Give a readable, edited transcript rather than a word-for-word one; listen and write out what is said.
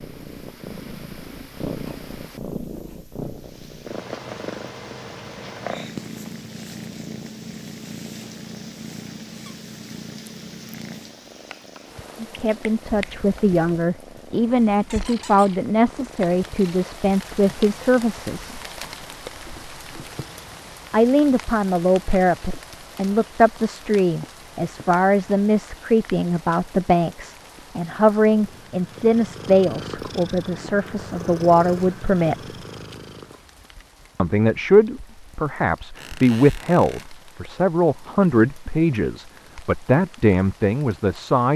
Kept in touch with the younger, even after he found it necessary to dispense with his services. I leaned upon the low parapet and looked up the stream as far as the mist creeping about the banks and hovering in thinnest veils over the surface of the water would permit. Something that should, perhaps, be withheld for several hundred pages, but that damn thing was the size